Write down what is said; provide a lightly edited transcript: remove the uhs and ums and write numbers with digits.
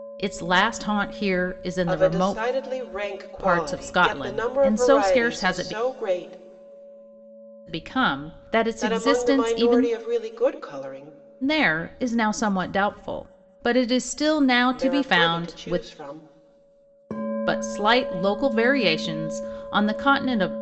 Its last haunt here is in the remote parts of Scotland, and so scarce has it become that its existence even there is now somewhat doubtful. But it is still now to be found with but slight local variations on the continent of